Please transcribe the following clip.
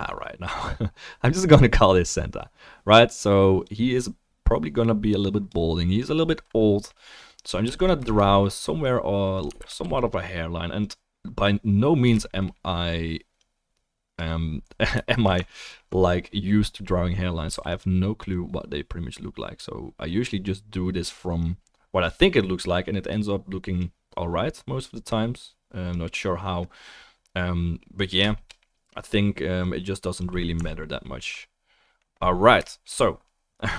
Right now. I'm just going to call this Santa, right? So he is probably going to be a little bit balding. He's a little bit old. So I'm just going to draw somewhere or somewhat of a hairline. And by no means am I like used to drawing hairlines. So I have no clue what they pretty much look like. So I usually just do this from what I think it looks like, and it ends up looking all right most of the times. I'm not sure how. But yeah, I think it just doesn't really matter that much. All right, so